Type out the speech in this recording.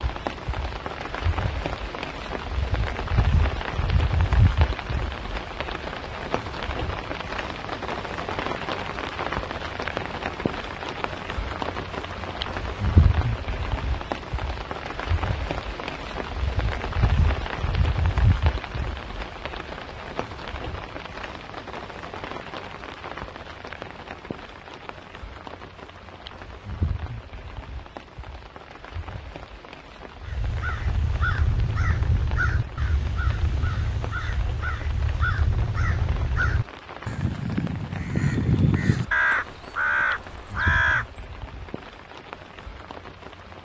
(no speech)